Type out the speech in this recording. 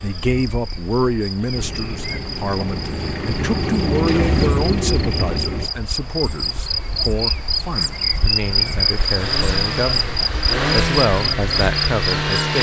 They gave up worrying ministers and Parliament and took to worrying their own sympathizers and supporters for fun, remaining under territorial government, as well as that covered as state.